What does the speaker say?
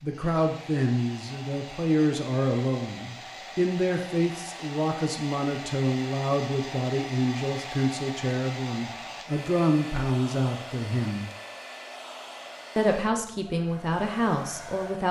The crowd thins, the players are alone. In their faith's raucous monotone, loud with gaudy angels, tinsel cherubim, a drum pounds out the hymn. Set up housekeeping without a house or without